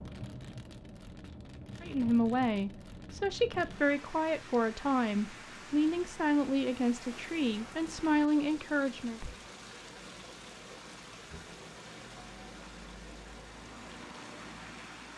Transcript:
frighten him away, so she kept very quiet for a time, leaning silently against a tree and smiling encouragement.